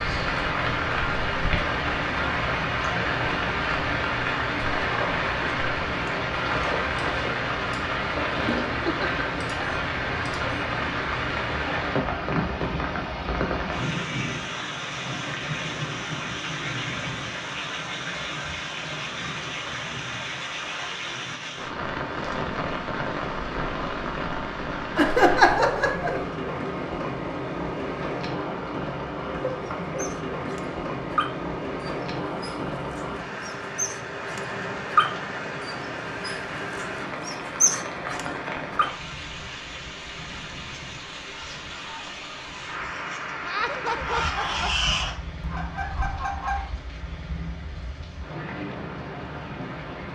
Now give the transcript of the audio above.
(no speech)